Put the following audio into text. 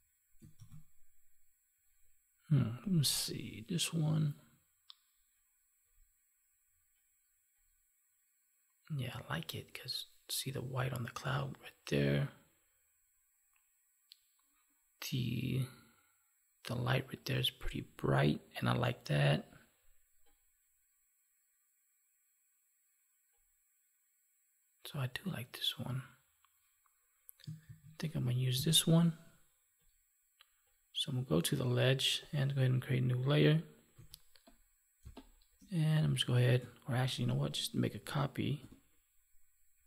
Let's see, this one. Yeah, I like it because see the white on the cloud right there. The light right there is pretty bright, and I like that. So I do like this one. I think I'm gonna use this one. So I'm gonna go to the ledge and go ahead and create a new layer. And I'm just go ahead, or actually, you know what? Just make a copy.